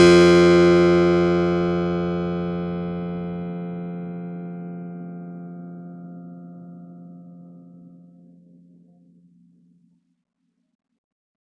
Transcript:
(no speech)